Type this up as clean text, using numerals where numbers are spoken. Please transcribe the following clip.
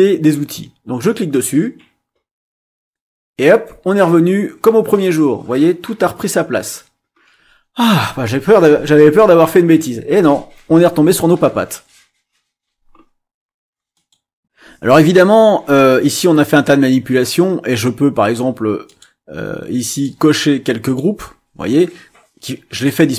et des outils. Donc je clique dessus. Et hop, on est revenu comme au premier jour. Vous voyez, tout a repris sa place. Ah, bah j'avais peur d'avoir fait une bêtise. Et non, on est retombé sur nos papates. Alors évidemment, ici on a fait un tas de manipulations et je peux par exemple ici cocher quelques groupes, vous voyez, je les fais disparaître.